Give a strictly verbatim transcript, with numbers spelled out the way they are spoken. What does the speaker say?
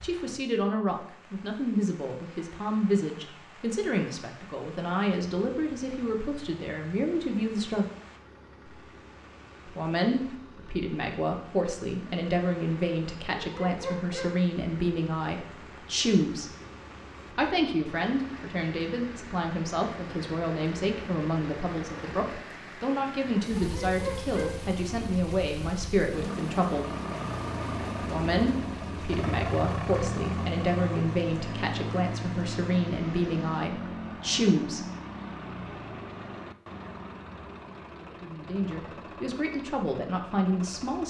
Chief was seated on a rock, with nothing visible but his calm visage, considering the spectacle with an eye as deliberate as if he were posted there merely to view the struggle. "Woman," repeated Magua, hoarsely, and endeavoring in vain to catch a glance from her serene and beaming eye, "choose." "I thank you, friend," returned David, supplying himself, with his royal namesake, from among the pebbles of the brook. "Though not given to the desire to kill, had you sent me away, my spirit would have been troubled." "Woman," repeated Magua, hoarsely, and endeavoring in vain to catch a glance from her serene and beaming eye, "choose." In danger, he was greatly troubled at not finding the smallest